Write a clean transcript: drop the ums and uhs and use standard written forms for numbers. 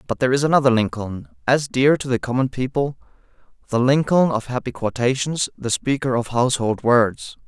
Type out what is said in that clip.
But there is another Lincoln, as dear to the common people, the Lincoln of happy quotations, the speaker of household words.